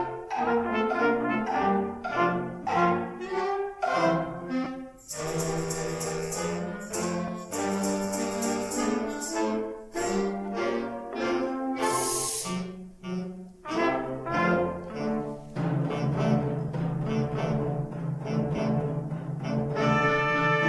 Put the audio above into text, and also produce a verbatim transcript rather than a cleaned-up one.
(no speech)